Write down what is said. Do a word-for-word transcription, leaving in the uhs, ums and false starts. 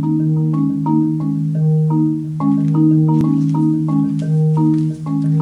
(no speech)